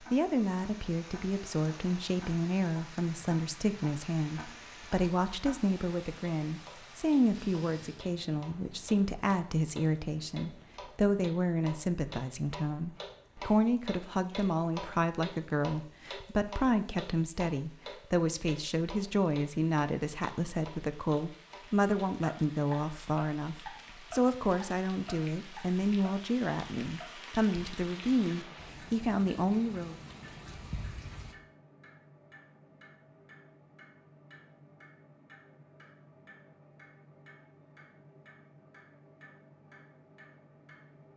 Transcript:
The other lad appeared to be absorbed in shaping an arrow from the slender stick in his hand, but he watched his neighbor with a grin, saying a few words occasionally which seemed to add to his irritation, though they were in a sympathizing tone. Corny could have hugged them all and cried like a girl, but pride kept him steady, though his face showed his joy as he nodded his hatless head with a cool, "Mother won't let me go off far enough, so of course I don't do it, and then you all jeer at me." Coming to the ravine, he found the only road.